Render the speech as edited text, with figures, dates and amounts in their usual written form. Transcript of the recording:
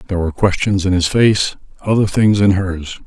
There were questions in his face, other things in hers.